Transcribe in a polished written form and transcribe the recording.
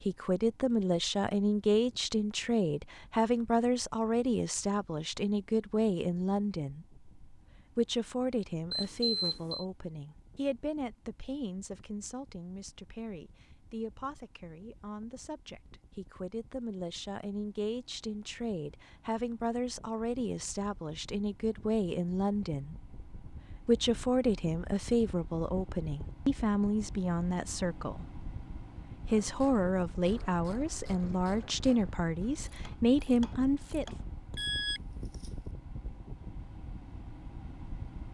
He quitted the militia and engaged in trade, having brothers already established in a good way in London, which afforded him a favorable opening. He had been at the pains of consulting Mr. Perry, the apothecary, on the subject. He quitted the militia and engaged in trade, having brothers already established in a good way in London, which afforded him a favorable opening. Families beyond that circle. His horror of late hours and large dinner parties made him unfit